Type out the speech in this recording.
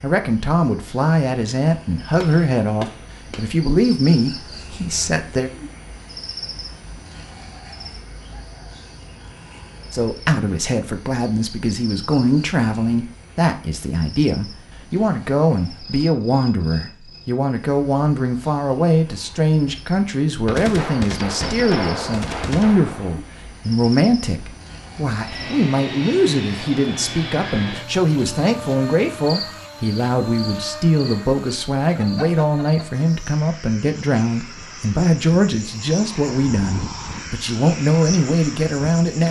I reckon Tom would fly at his aunt and hug her head off, but if you believe me, he sat there so out of his head for gladness because he was going traveling. That is the idea. You want to go and be a wanderer. You want to go wandering far away to strange countries where everything is mysterious and wonderful and romantic. Why, we might lose it if he didn't speak up and show he was thankful and grateful. He allowed we would steal the bogus swag and wait all night for him to come up and get drowned. And by George, it's just what we done. But you won't know any way to get around it now.